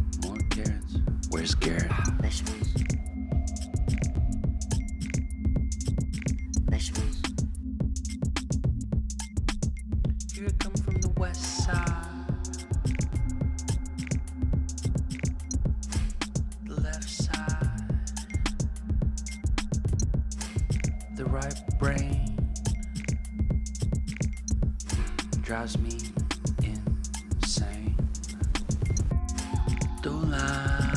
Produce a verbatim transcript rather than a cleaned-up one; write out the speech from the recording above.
More Garrett's. Where's Garrett? Vegetables. Vegetables. Here I come from the west side. The left side. The right brain drives me insane. Don't lie.